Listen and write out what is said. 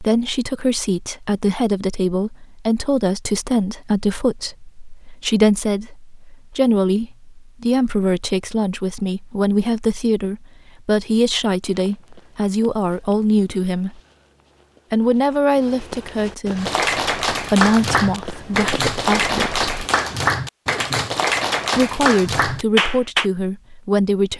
Then she took her seat at the head of the table and told us to stand at the foot. She then said, "Generally, the Emperor takes lunch with me when we have the theatre, but he is shy today, as you are all new to him. And whenever I lift the curtain, a night moth rushes outwards." Required to report to her when they returned.